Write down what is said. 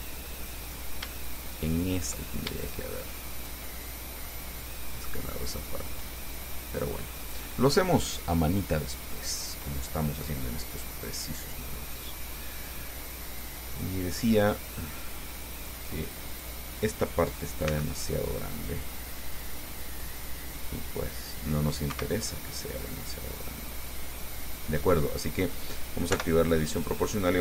En este tendría que haber. Es que la esa parte. Pero bueno, lo hacemos a manita después, como estamos haciendo en estos precisos momentos. Y decía que esta parte está demasiado grande. Y pues no nos interesa que sea demasiado grande. De acuerdo, así que vamos a activar la edición proporcional.